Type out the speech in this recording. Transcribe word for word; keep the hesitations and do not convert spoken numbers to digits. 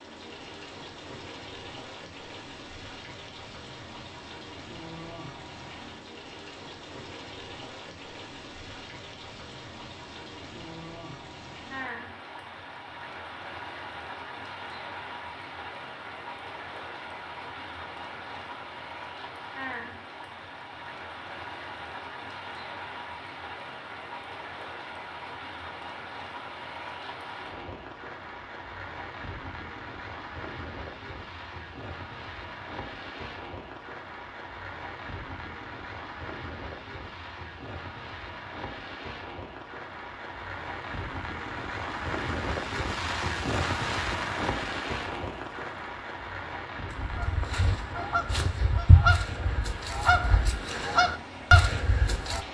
(no speech)